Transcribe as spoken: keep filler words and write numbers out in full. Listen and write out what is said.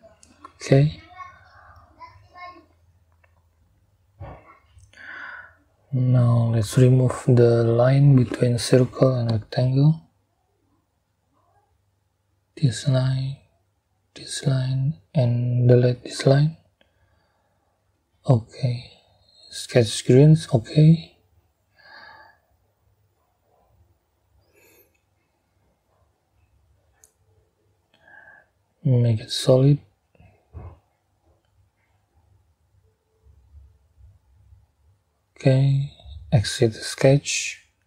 Okay. Now let's remove the line between circle and rectangle. This line, this line, and delete this line. Okay. Sketch screens. Okay. Make it solid. Okay, exit the sketch.